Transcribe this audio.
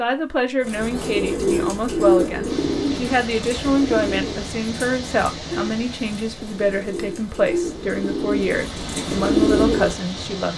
I had the pleasure of knowing Katie to be almost well again. She had the additional enjoyment of seeing for herself how many changes for the better had taken place during the 4 years among the little cousins she loved.